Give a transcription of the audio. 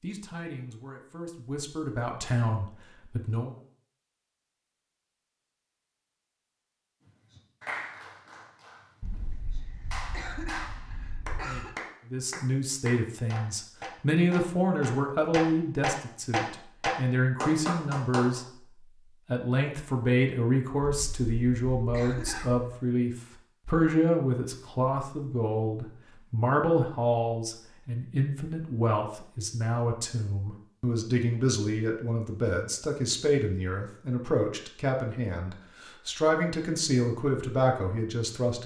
These tidings were at first whispered about town, but no. This new state of things. Many of the foreigners were utterly destitute, and their increasing numbers at length forbade a recourse to the usual modes of relief. Persia, with its cloth of gold, marble halls, and infinite wealth, is now a tomb. Who was digging busily at one of the beds, stuck his spade in the earth, and approached, cap in hand, striving to conceal a quid of tobacco he had just thrust